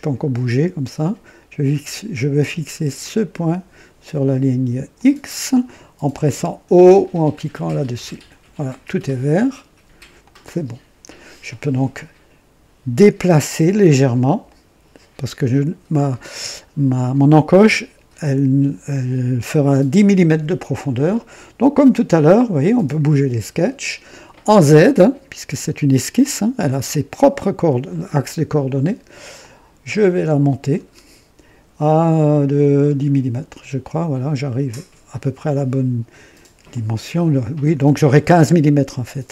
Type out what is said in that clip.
peut encore bouger comme ça. Je vais fixer ce point sur la ligne X en pressant O ou en cliquant là-dessus. Voilà, tout est vert. C'est bon. Je peux donc déplacer légèrement parce que mon encoche elle fera 10 mm de profondeur. Donc comme tout à l'heure, vous voyez, on peut bouger les sketchs en Z, hein, puisque c'est une esquisse, hein, elle a ses propres axes de coordonnées. Je vais la monter à 10 mm, je crois. Voilà, j'arrive à peu près à la bonne dimension. Oui, donc j'aurai 15 mm en fait.